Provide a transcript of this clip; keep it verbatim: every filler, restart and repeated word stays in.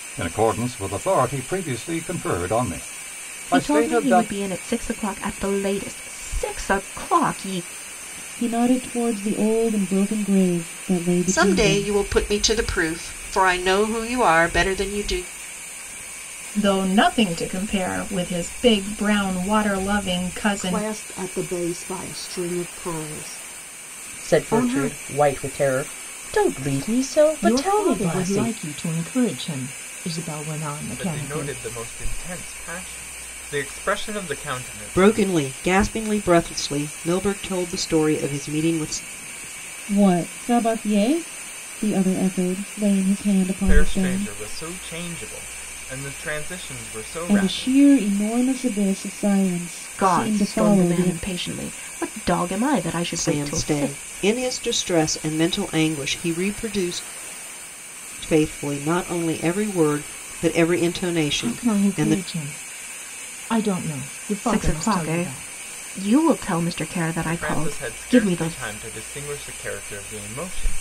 in accordance with authority previously conferred on me. He I told me he that... would be in at six o'clock at the latest. Six o'clock, ye... He nodded towards the old and broken grave that lay between Some day them. You will put me to the proof, for I know who you are better than you do. Though nothing to compare with his big, brown, water-loving cousin... Clasped at the base by a string of pearls, said Gertrude, white with terror. Don't leave me so, but Your tell me, Lassie. Your father would like you to encourage him, Isabel went on mechanically. But they noted the most intense passion. The expression of the countenance. Brokenly, gaspingly, breathlessly, Milburgh told the story of his meeting with... What, Sabatier? The other echoed, laying his hand upon the stone. Fair stranger was so changeable, and the transitions were so rapid. And the sheer, enormous abyss of silence God, seemed to follow the man impatiently. What dog am I that I should Sam wait till stay? In his distress and mental anguish, he reproduced faithfully not only every word, but every intonation. How can I encourage and the him? I don't know. Your father Six o'clock, eh? You will tell Mister Kerr that I called. Give me those... time to distinguish the character of the emotion.